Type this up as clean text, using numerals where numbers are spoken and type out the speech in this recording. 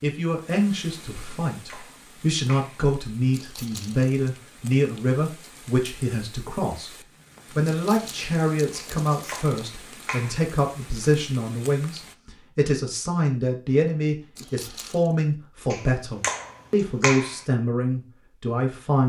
If you are anxious to fight, you should not go to meet the invader near a river which he has to cross. When the light chariots come out first and take up the position on the wings, it is a sign that the enemy is forming for battle. For those stammering, do I find